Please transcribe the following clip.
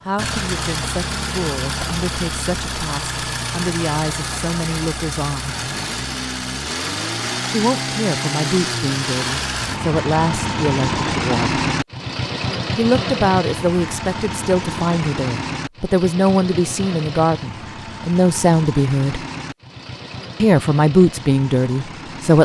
How could he have been such a fool as to undertake such a task under the eyes of so many lookers-on? She won't care for my boots being dirty, so at last he elected to walk. He looked about as though he expected still to find her there, but there was no one to be seen in the garden, and no sound to be heard. Here for my boots being dirty, so